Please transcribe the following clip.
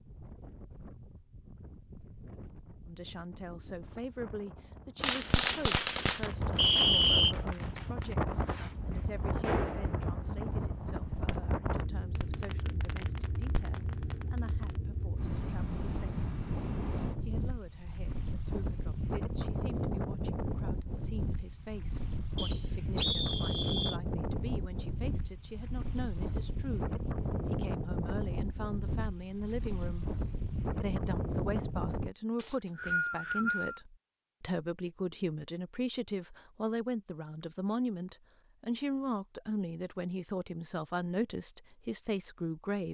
De Chantal so favourably that she was proposed the first of Owen's projects, and as every human event translated itself for her into terms of social and domestic detail, Anna had perforce to travel the same. She had lowered her head, and through the dropped lids she seemed to be watching the crowded scene of his face. What its significance might prove likely to be when she faced it, she had not known, it is true. He came home early and found the family in the living room. They had dumped the wastebasket and were putting things back into it. Imperturbably good-humoured and appreciative while they went the round of the monument, and she remarked only that when he thought himself unnoticed his face grew grave.